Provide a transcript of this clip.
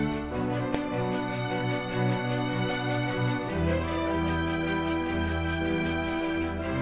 (no speech)